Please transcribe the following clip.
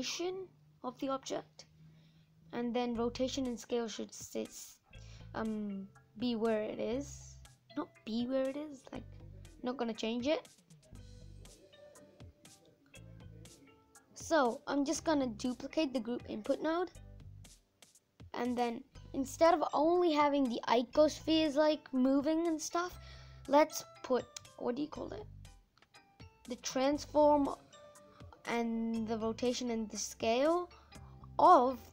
of the object, and then rotation and scale should be where it is. Not be where it is, like not gonna change it. So I'm just gonna duplicate the group input node, and then instead of only having the icospheres like moving and stuff, let's put, what do you call it? The transform and the rotation and the scale of